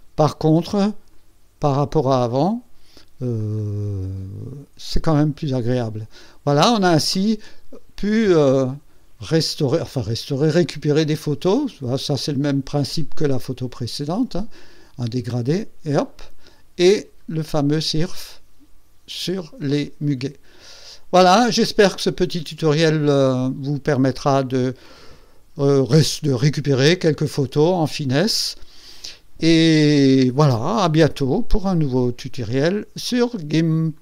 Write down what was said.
Par contre, par rapport à avant, c'est quand même plus agréable. Voilà, on a ainsi pu récupérer des photos. Ça, c'est le même principe que la photo précédente, hein, un dégradé, et hop, et le fameux SIRF sur les muguets. Voilà, j'espère que ce petit tutoriel vous permettra de récupérer quelques photos en finesse. Et voilà, à bientôt pour un nouveau tutoriel sur GIMP.